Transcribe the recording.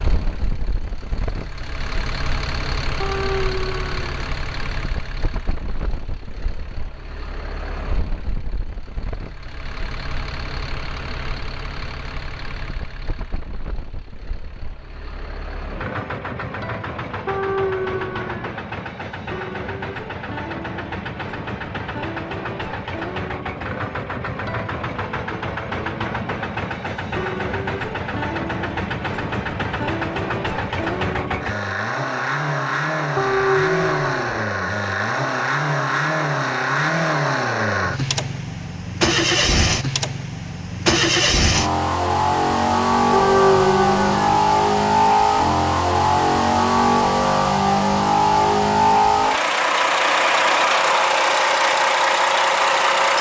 (no speech)